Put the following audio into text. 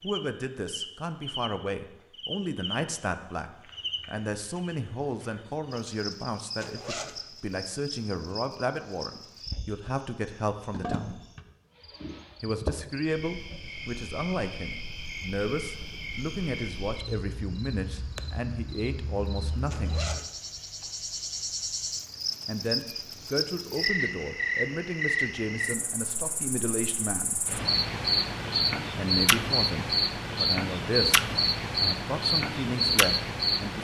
Whoever did this can't be far away. Only the night's that black. And there's so many holes and corners hereabouts that it would be like searching a rabbit warren. You'll have to get help from the town. He was disagreeable, which is unlike him. Nervous, looking at his watch every few minutes, and he ate almost nothing. And then Gertrude opened the door, admitting Mr. Jameson and a stocky middle-aged man. And maybe it wasn't, but I know this. I have got some feelings left, and